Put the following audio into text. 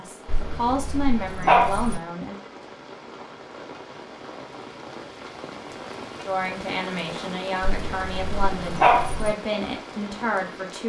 Calls to my memory well known and drawing to animation a young attorney of London who had been interred for 2